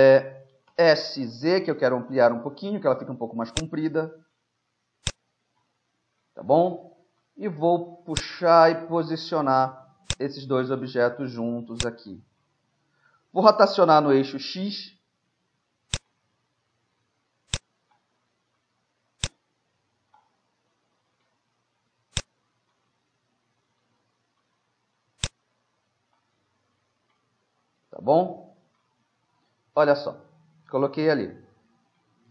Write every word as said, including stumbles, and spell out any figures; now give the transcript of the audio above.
é, S Z, que eu quero ampliar um pouquinho, que ela fica um pouco mais comprida. Tá bom? E vou puxar e posicionar esses dois objetos juntos aqui. Vou rotacionar no eixo X. Tá bom? Olha só, coloquei ali.